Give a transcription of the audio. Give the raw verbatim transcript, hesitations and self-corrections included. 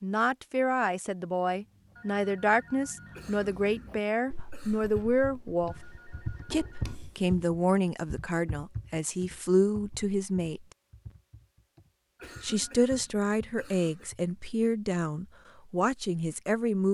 "Not fear I," said the boy, "neither darkness, nor the great bear, nor the werewolf." "Kip!" came the warning of the cardinal as he flew to his mate. She stood astride her eggs and peered down, watching his every movement.